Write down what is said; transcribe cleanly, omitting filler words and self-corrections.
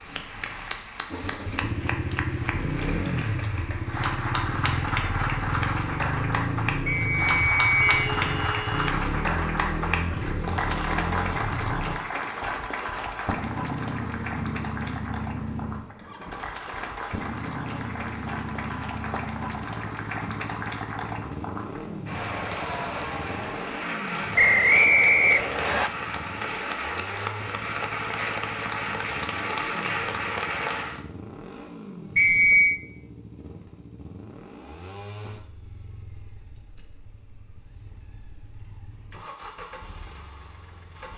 (no speech)